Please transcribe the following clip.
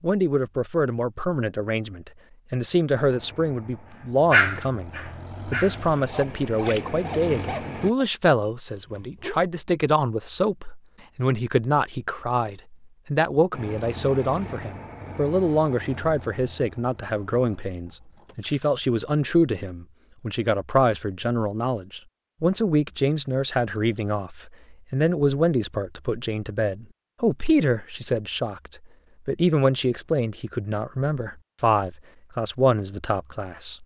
Wendy would have preferred a more permanent arrangement, and it seemed to her that spring would be long in coming. But this promise sent Peter away quite gay again. "Foolish fellow," says Wendy, "tried to stick it on with soap, and when he could not, he cried, and that woke me, and I sewed it on for him." For a little longer she tried for his sake not to have growing pains, and she felt she was untrue to him when she got a prize for general knowledge. Once a week Jane's nurse had her evening off, and then it was Wendy's part to put Jane to bed. "Oh, Peter!" she said, shocked. But even when she explained, he could not remember. 5. Class 1 is the top class.